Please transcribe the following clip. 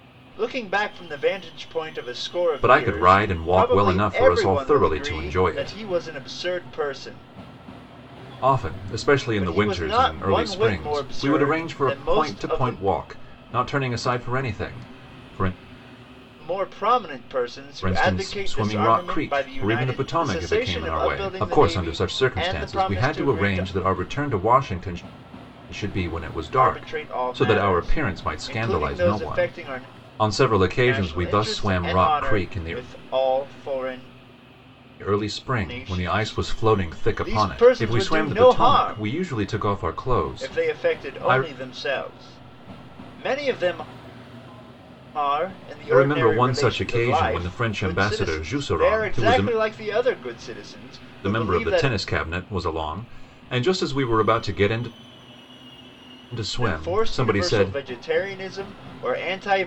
Looking back from the vantage point of a score of years, I could ride and walk well enough for us all thoroughly to enjoy it. That he was an absurd person. Often, especially in the winters and early springs, we would arrange for a point-to-point walk, not turning aside for anything. More prominent persons who advocate swimming Rock Creek, or even the Potomac if it came in our way. Of course, under such circumstances, we had to arrange that our return to Washington should be when it was dark, so that our appearance might scandalize no one. On several occasions, we thus swam Rock Creek in the early spring, when the ice was floating thick upon it. If we swam the Potomac, we usually took off our clothes. If they affected only themselves. Many of them are, in the I remember one such occasion when the French ambassador Jusserand, who was like the other good citizens, the member of the tennis cabinet, was along, and just as we were about to get into to swim, somebody said, vegetarianism or